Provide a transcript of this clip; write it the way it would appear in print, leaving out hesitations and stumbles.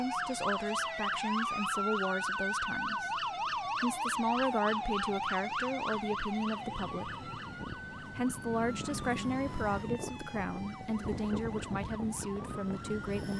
disorders, factions, and civil wars of those times, hence the small regard paid to a character or the opinion of the public, hence the large discretionary prerogatives of the crown, and the danger which might have ensued from the too great limits